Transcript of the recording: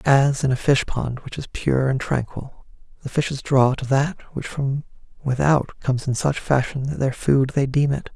As in a fish pond which is pure and tranquil, the fishes draw to that which from without comes in such fashion that their food they deem it.